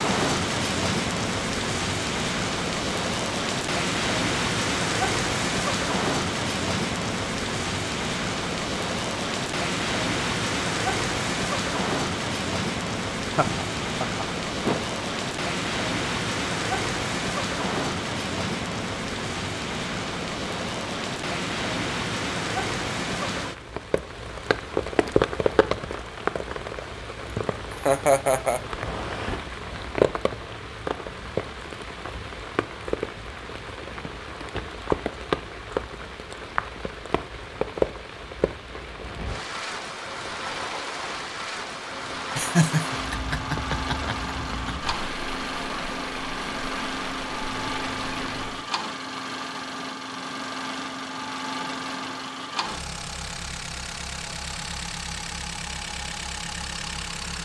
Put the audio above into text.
(no speech)